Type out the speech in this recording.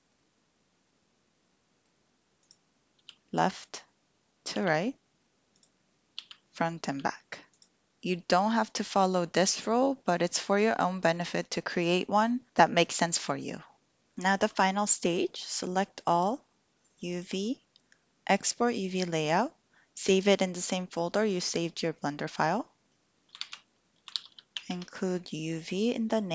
left to right, front and back. You don't have to follow this rule, but it's for your own benefit to create one that makes sense for you. Now the final stage, select all, UV, export UV layout, save it in the same folder you saved your Blender file. Include UV in the name.